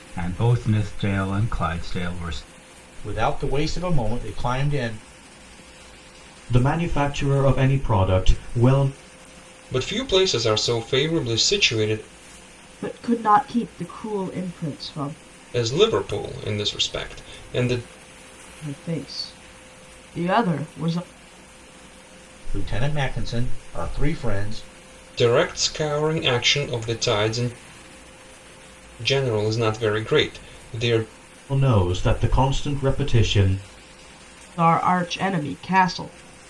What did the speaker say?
and both Nithsdale and Clydesdale were... Without the waste of a moment, they climbed in. The manufacturer of any product will... But few places are so favorably situated, but could not keep the cruel imprints from... as Liverpool in this respect, and her face. The other was a... Lieutenant Mackinson, our three friends... Direct scouring action of the tides in general is not very great. Their... knows that the constant repetition... Our arch enemy, Castle...